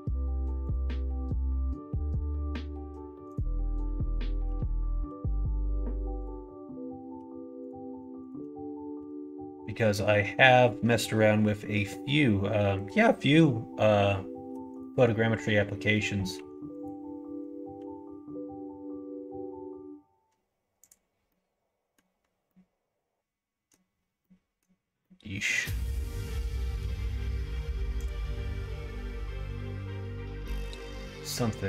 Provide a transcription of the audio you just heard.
Because I have messed around with a few photogrammetry applications. Yeesh. Something.